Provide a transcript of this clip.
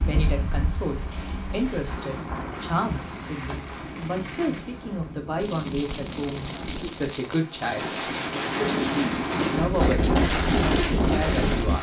Benedict consoled. Interested. Charmed, Sylvie. But still speaking of the bygone days at home, such a good child. Such a sweet, lovable child. Lovely child that you are.